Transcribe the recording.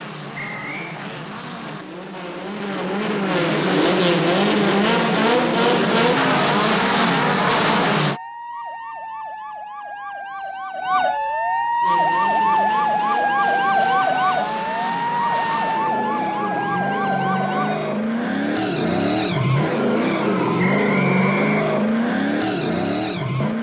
(no speech)